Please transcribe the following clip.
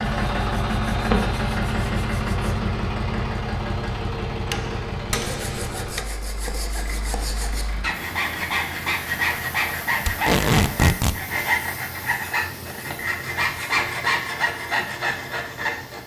(no speech)